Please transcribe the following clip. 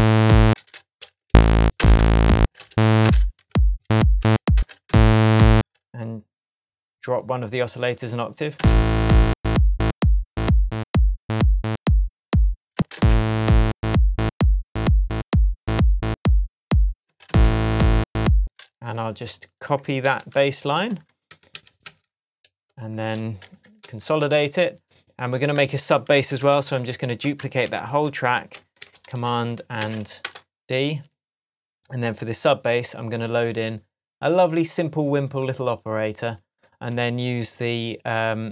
And drop one of the oscillators an octave. And I'll just copy that bass line and then consolidate it. And we're going to make a sub bass as well. So I'm just going to duplicate that whole track, Command and D. And then for the sub bass, I'm going to load in a lovely simple Wimple little operator and then use the